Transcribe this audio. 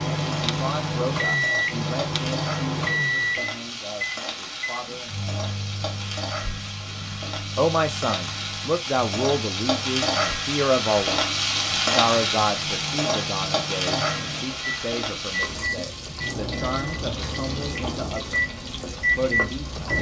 Yvonne broke up, and Brett came to the hands of his father and mother. O my son, look thou rule the lieges in the fear of Allah. May our God perceive the dawn of day and seek to save or permit to stay the charms of his homely into utterance, quoting these